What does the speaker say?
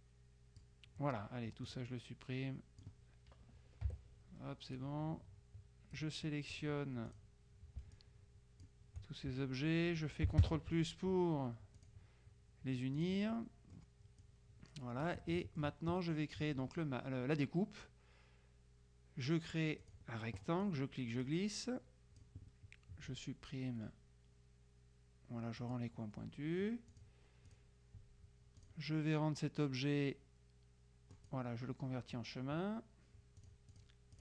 Voilà, allez, tout ça je le supprime. Hop, c'est bon. Je sélectionne tous ces objets. Je fais CTRL+ pour les unir. Voilà, et maintenant je vais créer donc la découpe. Je crée un rectangle, je clique, je glisse. Je supprime. Voilà, je rends les coins pointus. Je vais rendre cet objet, voilà, je le convertis en chemin.